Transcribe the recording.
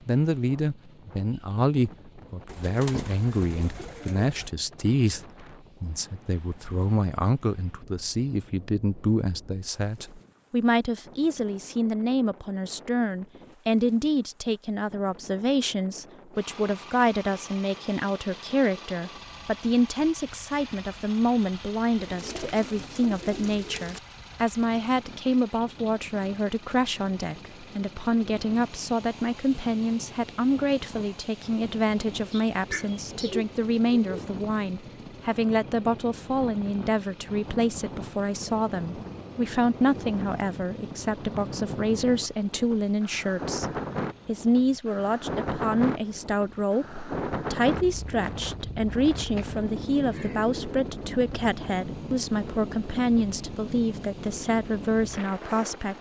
Then the leader, Ben Ali, got very angry and gnashed his teeth and said they would throw my uncle into the sea if he didn't do as they said. We might have easily seen the name upon her stern, and indeed taken other observations, which would have guided us in making out her character, but the intense excitement of the moment blinded us to everything of that nature. As my head came above water I heard a crash on deck, and upon getting up saw that my companions had ungratefully taken advantage of my absence to drink the remainder of the wine, having let the bottle fall in the endeavour to replace it before I saw them. We found nothing, however, except a box of razors and 2 linen shirts. His knees were lodged upon a stout rope, tightly stretched, and reaching from the heel of the bowsprit to a cathead. It was my poor companions to believe that this sad reverse in our prospect